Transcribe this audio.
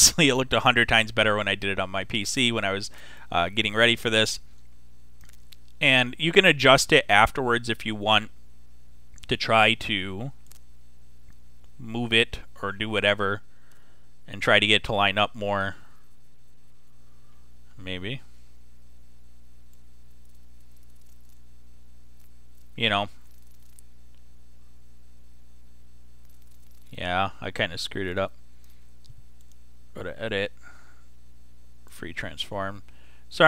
Honestly, it looked 100 times better when I did it on my PC when I was getting ready for this. And you can adjust it afterwards if you want to try to move it or do whatever and try to get it to line up more. Maybe. You know. Yeah, I kind of screwed it up. Go to edit, free transform.